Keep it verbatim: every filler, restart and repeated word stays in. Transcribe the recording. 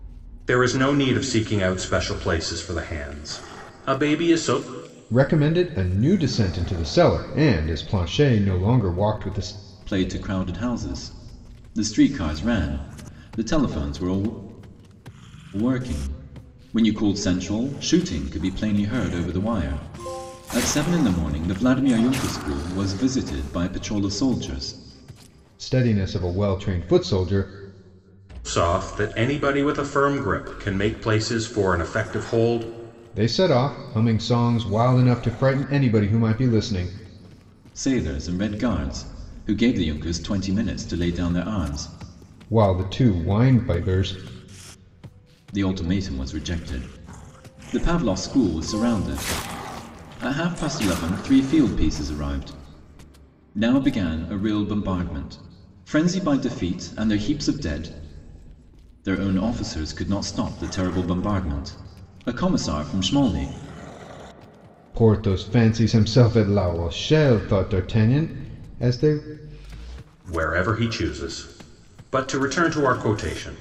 There is no need of seeking out special places for the hands. A baby is so... recommended a new descent into the cellar, and as Planchet no longer walked with the... played to crowded houses. The streetcars ran. The telephones were all working. When you called Central, shooting could be plainly heard over the wire. At seven in the morning, the Vladimir Yunker School was visited by a patrol of soldiers. Steadiness of a well-trained foot soldier. Soft that anybody with a firm grip can make places for an effective hold. They set off, humming songs wild enough to frighten anybody who might be listening. Sailors and Red Guards, who gave the Junkers twenty minutes to lay down their arms. While the two wine pipers... The ultimatum was rejected. The Pavlov school was surrounded. At half past eleven, three field pieces arrived. Now began a real bombardment. Frenzied by defeat and their heaps of dead, their own officers could not stop the terrible bombardment. A commissar from Smolny. Porthos fancies himself at La Rochelle, thought D'Artagnan, as they... Wherever he chooses. But to return to our quotation.